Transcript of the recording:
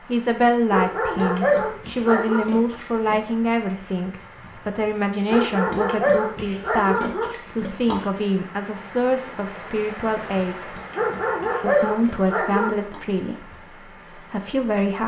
Isabel liked him. She was in the mood for liking everything, but her imagination was a good deal taxed to think of him as a source of spiritual aid. He was known to have gambled freely. A few very